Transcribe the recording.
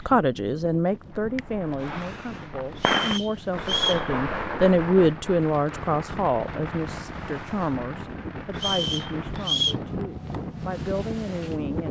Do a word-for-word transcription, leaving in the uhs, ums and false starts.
cottages and make thirty families more comfortable, certainly more self-respecting than it would to enlarge Cross Hall, as Mister Chalmers advises me strongly to do. By building a new wing